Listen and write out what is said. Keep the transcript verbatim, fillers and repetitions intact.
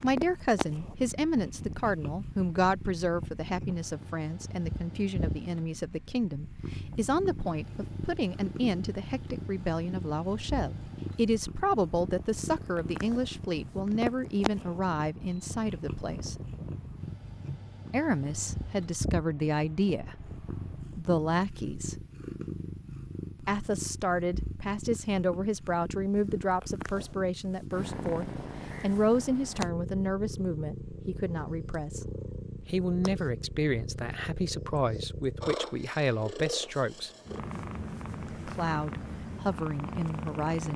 My dear cousin, His Eminence the Cardinal, whom God preserve for the happiness of France and the confusion of the enemies of the kingdom, is on the point of putting an end to the hectic rebellion of La Rochelle. It is probable that the succor of the English fleet will never even arrive in sight of the place. Aramis had discovered the idea. The lackeys. Athos started, passed his hand over his brow to remove the drops of perspiration that burst forth, and rose in his turn with a nervous movement he could not repress. He will never experience that happy surprise with which we hail our best strokes. Cloud hovering in the horizon.